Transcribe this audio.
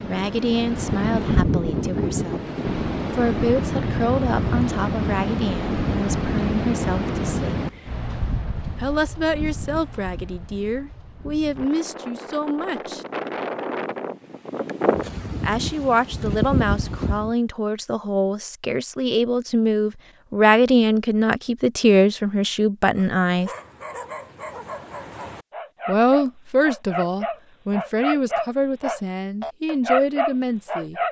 Raggedy Ann smiled happily to herself, for Boots had curled up on top of Raggedy Ann and was purring herself to sleep. "Tell us about yourself, Raggedy dear. We have missed you so much." As she watched the little mouse crawling towards the hole, scarcely able to move, Raggedy Ann could not keep the tears from her shoe button eyes. "Well, first of all, when Freddie was covered with the sand, he enjoyed it immensely.